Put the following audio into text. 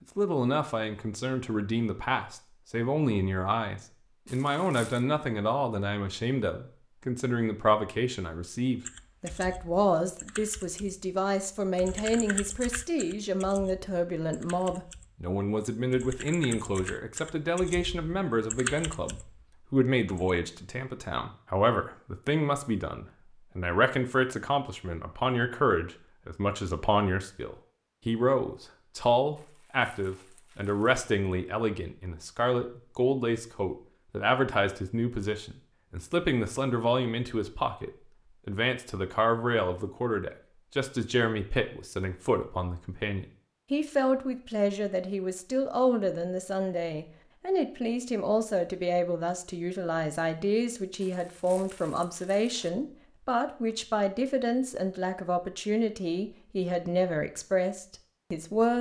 It's little enough I am concerned to redeem the past, save only in your eyes. In my own I've done nothing at all that I am ashamed of, considering the provocation I received. The fact was that this was his device for maintaining his prestige among the turbulent mob. No one was admitted within the enclosure except a delegation of members of the gun club, who had made the voyage to Tampa Town. However, the thing must be done, and I reckon for its accomplishment upon your courage as much as upon your skill. He rose, tall, active, and arrestingly elegant in a scarlet, gold-laced coat that advertised his new position, and slipping the slender volume into his pocket, advanced to the carved rail of the quarterdeck, just as Jeremy Pitt was setting foot upon the companion. He felt with pleasure that he was still older than the Sunday, and it pleased him also to be able thus to utilize ideas which he had formed from observation, but which by diffidence and lack of opportunity he had never expressed. His words